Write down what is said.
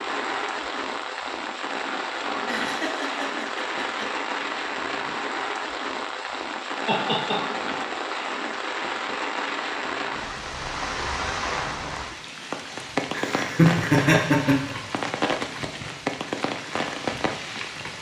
(no speech)